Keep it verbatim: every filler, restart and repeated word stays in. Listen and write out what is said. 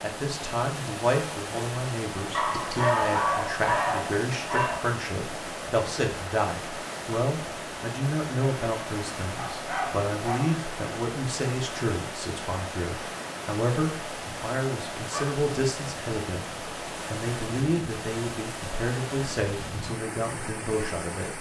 At this time, the wife of one of my neighbors, with whom I had contracted a very strict friendship, fell sick and died. Well, I do not know about those things, but I believe that what you say is true, said Sponfield. However, the fire was a considerable distance ahead of them, and they believed that they would be comparatively safe until they got within bowshot of it.